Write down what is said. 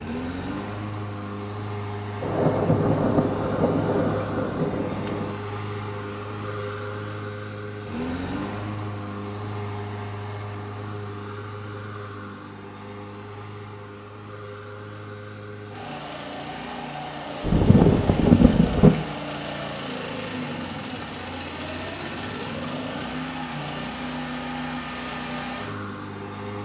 (no speech)